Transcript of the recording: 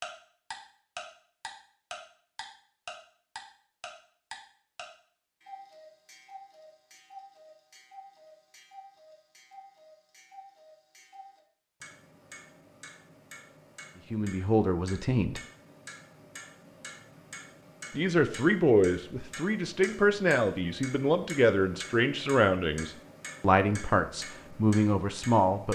The human beholder was attained. These are 3 boys with 3 distinct personalities who've been lumped together in strange surroundings. Gliding parts, moving over small but